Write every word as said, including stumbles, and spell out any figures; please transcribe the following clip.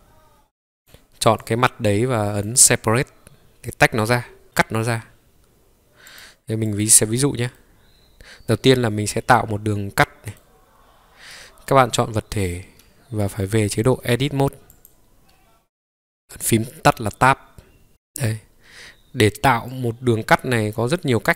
Chọn cái mặt đấy và ấn separate để tách nó ra, cắt nó ra. Để mình ví sẽ ví dụ nhé. Đầu tiên là mình sẽ tạo một đường cắt này. Các bạn chọn vật thể và phải về chế độ Edit Mode. Phím tắt là Tab. Đây. Để tạo một đường cắt này có rất nhiều cách.